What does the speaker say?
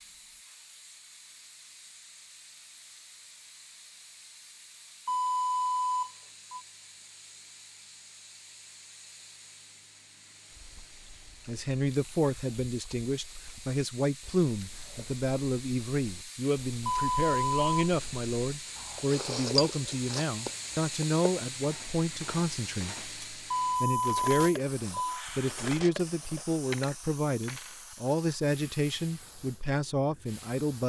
As Henry IV had been distinguished by his white plume at the Battle of Ivry. You have been preparing long enough, my lord, for it to be welcome to you now, not to know at what point to concentrate. And it was very evident that if leaders of the people were not provided, all this agitation would pass off in idle